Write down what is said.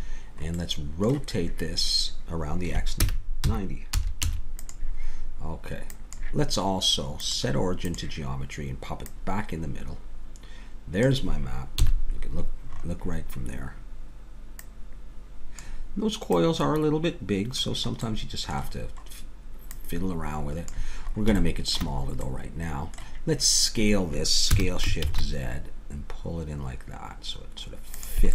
And let's rotate this around the X 90. Okay, let's also set origin to geometry and pop it back in the middle. There's my map. You can look right from there. Those coils are a little bit big, so sometimes you just have to fiddle around with it. We're going to make it smaller though right now. Let's scale this, scale Shift Z, and pull it in like that so it sort of fits.